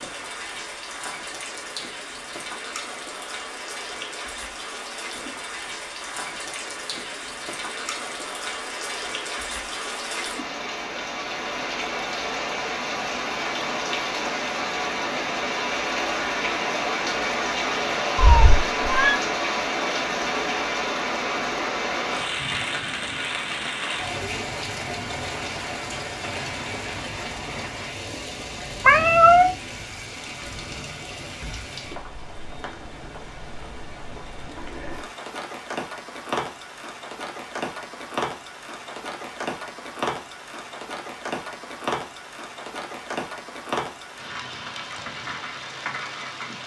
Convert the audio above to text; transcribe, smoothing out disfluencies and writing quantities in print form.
(no speech)